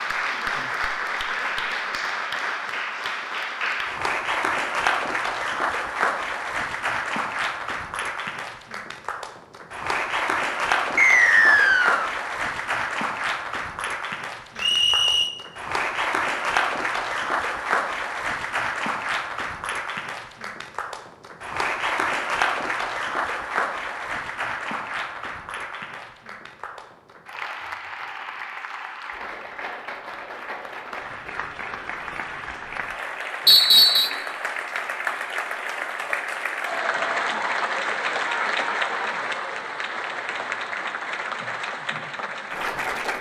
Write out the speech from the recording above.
(no speech)